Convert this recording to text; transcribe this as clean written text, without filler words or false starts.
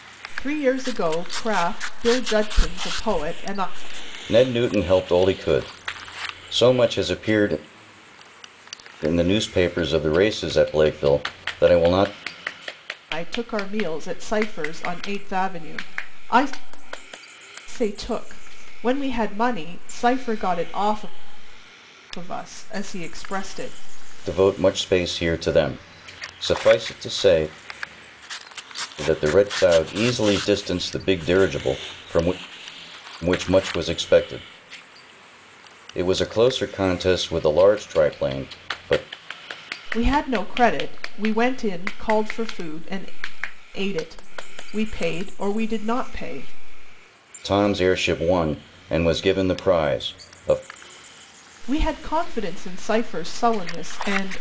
3 years ago, Kraft, Bill Judson, the poet, and Ned Newton helped all he could. So much has appeared in the newspapers of the races at Blakeville that I will not. I took our meals at Cypher's on 8th Avenue. I say took. When we had money, Cypher got it off of us, as he expressed it. Devote much space here to them. Suffice it to say that the Red Cloud easily distanced the big dirigible from which much was expected. It was a closer contest with a large triplane, but we had no credit. We went in, called for food, and ate it. We paid, or we did not pay. Tom's airship won and was given the prize of. We had confidence in Cypher's sullenness and